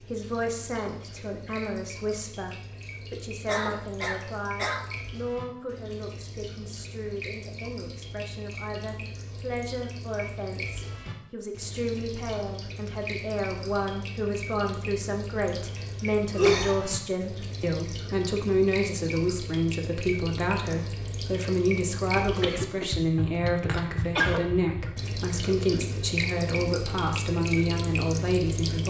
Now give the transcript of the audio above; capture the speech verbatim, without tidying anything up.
His voice sank to an amorous whisper, but she said nothing in reply, nor could her looks be construed into any expression of either pleasure or offence. He was extremely pale, and had the air of one who has gone through some great mental exhaustion. Ill, and took no notice of the whisperings of the people about her, though from an indescribable expression in the air of the back of her head and neck, I was convinced that she heard all that passed among the young and old ladies in her